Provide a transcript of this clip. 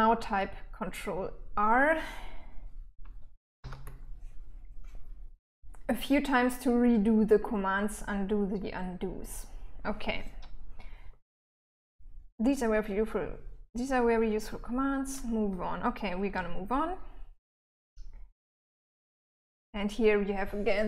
Now type Ctrl R a few times to redo the commands, undo the undos. Okay. These are very useful commands. Move on. Okay, we're gonna move on. And here we have again